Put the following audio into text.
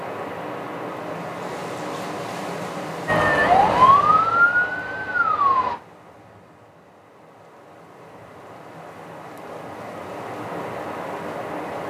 (no speech)